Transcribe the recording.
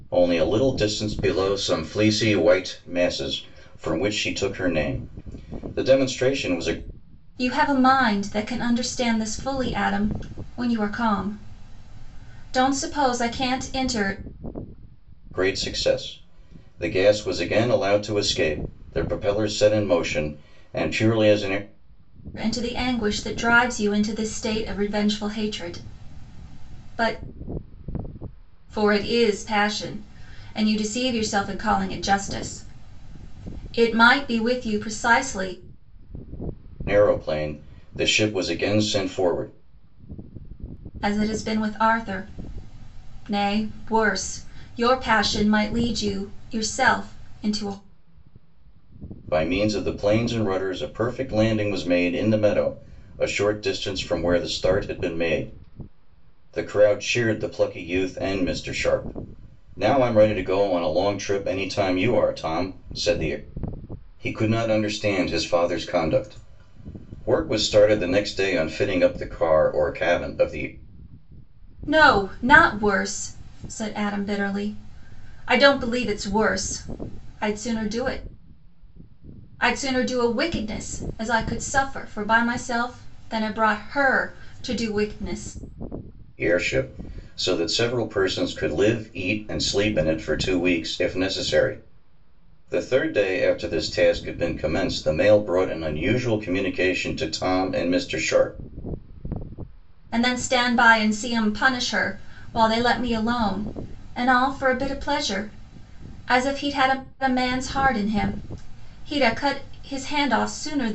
only a little distance below some fleecy white masses from which she took her name. The demonstration was a... You have a mind that can understand this fully, Adam, when you are calm. Don't suppose I can't enter... Great success. The gas was again allowed to escape, their propellers set in motion, and purely as an... into the anguish that drives you into this state of revengeful hatred. But... for it is passion, and you deceive yourself in calling it justice. It might be with you precisely... aeroplane, the ship was again sent forward. As it has been with Arthur. Nay, worse, your passion might lead you, yourself, into a... By means of the planes and rudders, a perfect landing was made in the meadow, a short distance from where the start had been made. The crowd cheered the plucky youth and Mr. Sharp. Now I'm ready to go on a long trip any time you are, Tom, said the... He could not understand his father's conduct. Work was started the next day on fitting up the car or cabin of the... No, not worse, said Adam bitterly. I don't believe it's worse. I'd sooner do it. I'd sooner do a wickedness as I could suffer for by myself than I brought her to do wickedness. Airship, so that several persons could live, eat, and sleep in it for 2 weeks, if necessary. The third day after this task had been commenced, the mail brought an unusual communication to Tom and Mr. Sharp. And then stand by and see 'em punish her while they let me alone, and all for a bit of pleasure, as if he'd had a man's heart in him. He'd ha' cut his hand off sooner